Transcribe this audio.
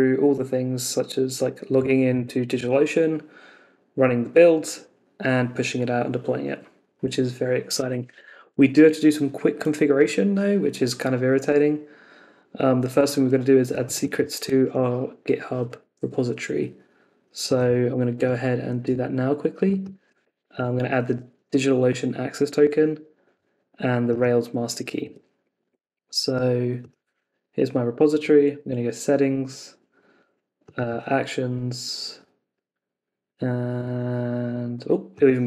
all the things such as like logging into DigitalOcean, running the builds, and pushing it out and deploying it, which is very exciting. We do have to do some quick configuration though, which is kind of irritating. The first thing we're going to do is add secrets to our GitHub repository. So I'm going to go ahead and do that now quickly. I'm going to add the DigitalOcean access token and the Rails master key. So here's my repository. I'm going to go settings, actions, and we've even